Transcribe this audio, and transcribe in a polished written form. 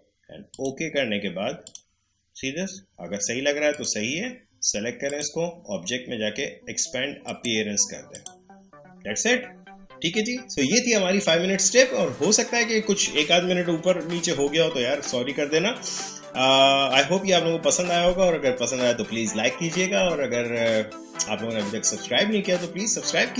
And okay करने के बाद सी दिस, अगर सही लग रहा है तो सही है, सेलेक्ट करें इसको, ऑब्जेक्ट में जाके एक्सपेंड अपीयरेंस कर दें, दैट्स इट। ठीक है जी, सो ये थी हमारी 5 मिनट स्टेप, और हो सकता है कि कुछ 1-8 मिनट ऊपर नीचे हो गया हो तो यार सॉरी कर देना। आई होप ये आप लोगों को पसंद आया होगा, और अगर पसंद आया तो प्लीज़ लाइक कीजिएगा, और अगर आप लोगों ने अभी तक सब्सक्राइब नहीं किया तो प्लीज़ सब्सक्राइब